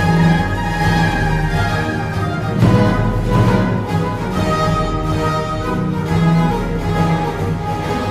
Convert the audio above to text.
(no speech)